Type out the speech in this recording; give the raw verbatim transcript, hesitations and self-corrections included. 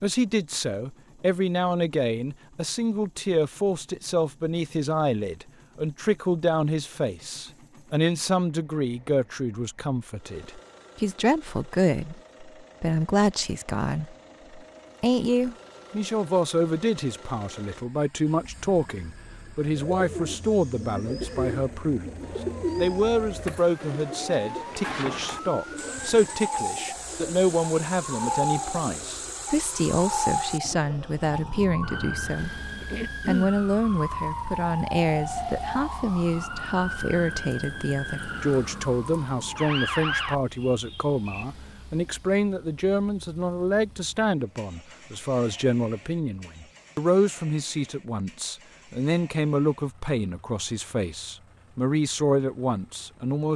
As he did so, every now and again a single tear forced itself beneath his eyelid and trickled down his face, and in some degree Gertrude was comforted. He's dreadful good, but I'm glad she's gone. Ain't you? Michel Voss overdid his part a little by too much talking, but his wife restored the balance by her prudence. They were, as the broker had said, ticklish stock, so ticklish that no one would have them at any price. Christie also she shunned without appearing to do so, and when alone with her put on airs that half amused, half irritated the other. George told them how strong the French party was at Colmar, and explained that the Germans had not a leg to stand upon, as far as general opinion went. He rose from his seat at once, and then came a look of pain across his face. Marie saw it at once, and almost